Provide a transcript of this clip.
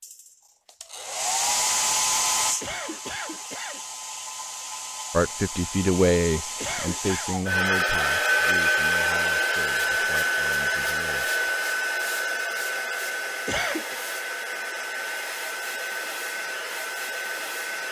Part 50 feet away and facing the homeward path.